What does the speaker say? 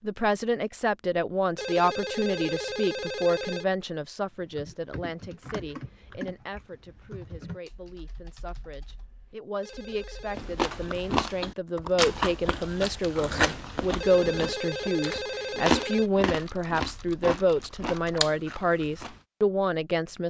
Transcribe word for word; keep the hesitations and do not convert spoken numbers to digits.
The president accepted at once the opportunity to speak before a convention of suffragists at Atlantic City in an effort to prove his great belief in suffrage. It was to be expected that the main strength of the vote taken from Mister Wilson would go to Mister Hughes, as few women perhaps threw their votes to the minority parties. Two to one against Mister